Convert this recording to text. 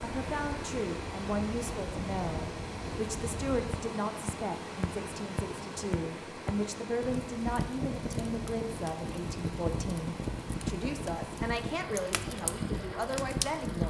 A profound truth, and one useful to know, which the Stuarts did not suspect in 1662, and which the Bourbons did not even obtain a glimpse of in 1814. Introduce us, and I can't really see how we could do otherwise than ignore